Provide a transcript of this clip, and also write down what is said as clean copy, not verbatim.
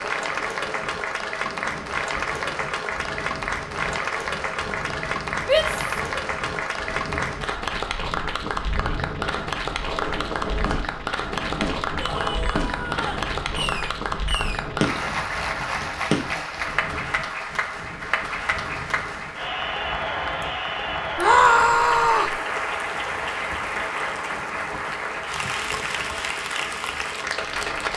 (no speech)